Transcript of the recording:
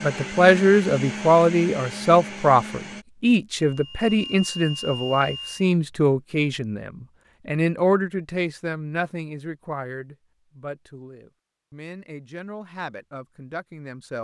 but the pleasures of equality are self-proffered. Each of the petty incidents of life seems to occasion them, and in order to taste them nothing is required but to live. Men a general habit of conducting themselves